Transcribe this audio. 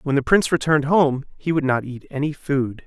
When the prince returned home, he would not eat any food.